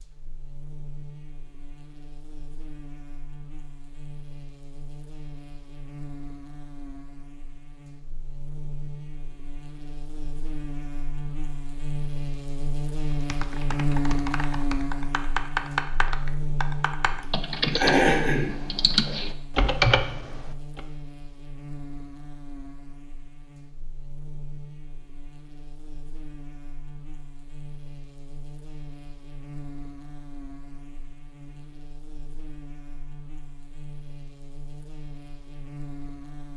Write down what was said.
(no speech)